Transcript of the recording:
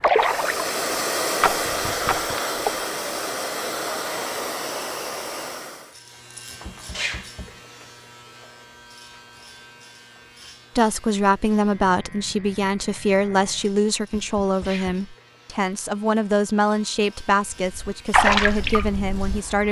Dusk was wrapping them about, and she began to fear lest she lose her control over him. Tense of one of those melon-shaped baskets which Cassandra had given him when he started